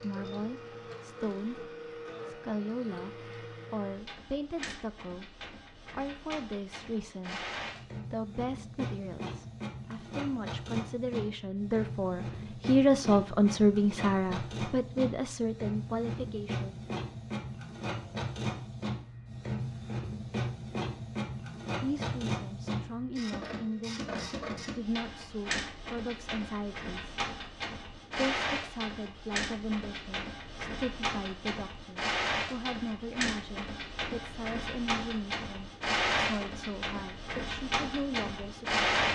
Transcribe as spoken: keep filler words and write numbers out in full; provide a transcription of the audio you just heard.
marble, stone, scagliola, or painted stucco are for this reason the best materials. After much consideration, therefore, he resolved on serving Sarah, but with a certain qualification. These reasons, strong enough in themselves, did not suit Rodolph's anxieties. This exalted flight of ambition stupefied the doctor, who had never imagined that Sarah's imagination soared so high that she could no longer support